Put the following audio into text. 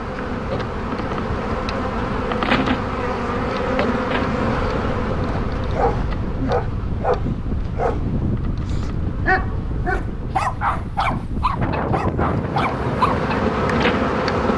(no speech)